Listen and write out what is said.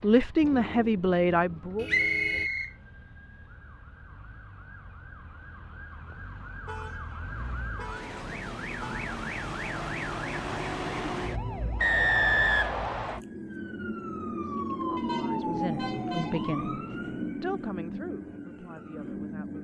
Lifting the heavy blade, I brought... Beginning. Still coming through, replied the other without moving.